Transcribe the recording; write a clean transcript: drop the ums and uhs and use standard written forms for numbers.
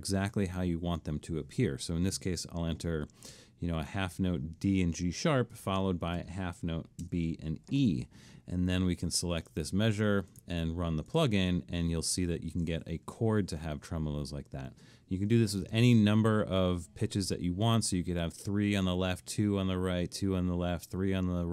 exactly how you want them to appear. So in this case, I'll enter, a half note D and G sharp followed by a half note B and E. And then we can select this measure and run the plugin, and you'll see that you can get a chord to have tremolos like that. You can do this with any number of pitches that you want. So you could have 3 on the left, 2 on the right, 2 on the left, 3 on the